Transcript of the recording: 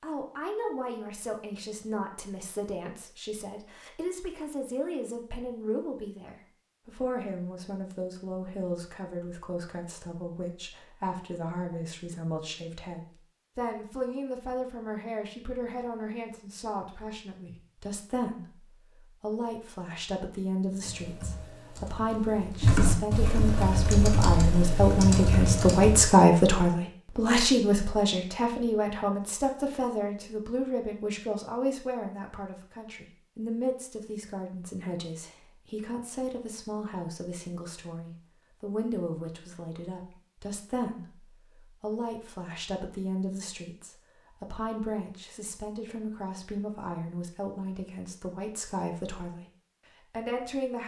"Oh, I know why you are so anxious not to miss the dance," she said. "It is because Azaleas of Pen and Rue will be there." Before him was one of those low hills covered with close-cut stubble which, after the harvest, resembled shaved head. Then, flinging the feather from her hair, she put her head on her hands and sobbed passionately. Just then, a light flashed up at the end of the streets. A pine branch, suspended from a crossbeam of iron, was outlined against the white sky of the twilight. Blushing with pleasure, Tephany went home and stuffed the feather into the blue ribbon which girls always wear in that part of the country. In the midst of these gardens and hedges, he caught sight of a small house of a single story, the window of which was lighted up. Just then, a light flashed up at the end of the streets. A pine branch, suspended from a crossbeam of iron, was outlined against the white sky of the twilight. And entering the